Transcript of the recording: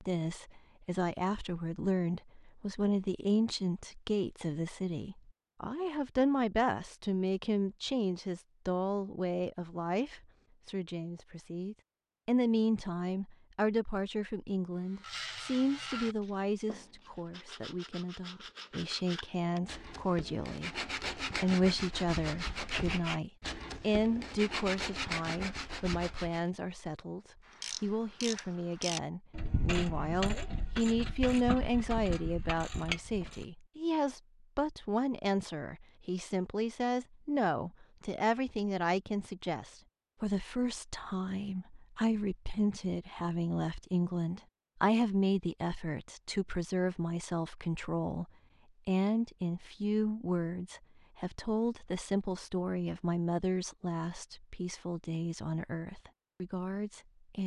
This, as I afterward learned, was one of the ancient gates of the city. I have done my best to make him change his dull way of life, Sir James proceeds. In the meantime, our departure from England seems to be the wisest course that we can adopt. We shake hands cordially and wish each other good night. In due course of time, when my plans are settled, he will hear from me again. Meanwhile, he need feel no anxiety about my safety. He has but one answer. He simply says no to everything that I can suggest. For the first time, I repented having left England. I have made the effort to preserve my self-control, and in few words have told the simple story of my mother's last peaceful days on earth. Regards,